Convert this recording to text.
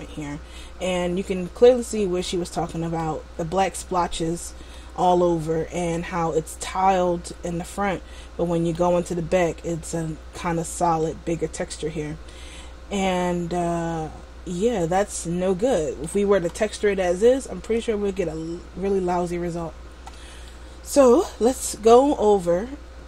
here, and you can clearly see where she was talking about the black splotches all over and how it's tiled in the front, but when you go into the back it's a kind of solid, bigger texture here. And yeah, that's no good. If we were to texture it as is, I'm pretty sure we'll get a really lousy result. So let's go over